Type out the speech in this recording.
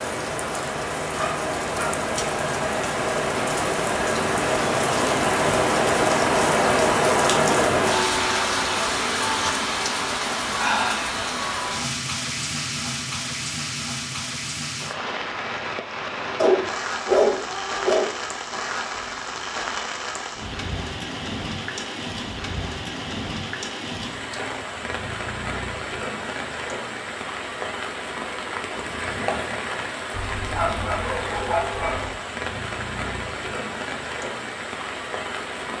(no speech)